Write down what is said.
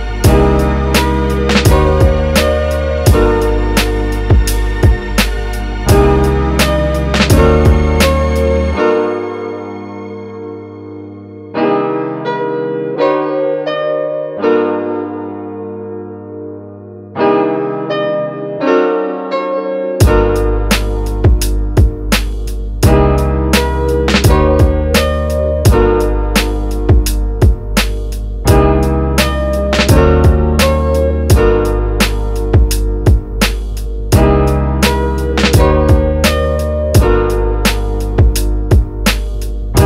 (no speech)